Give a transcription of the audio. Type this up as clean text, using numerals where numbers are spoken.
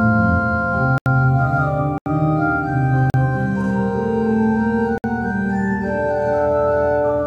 (no speech)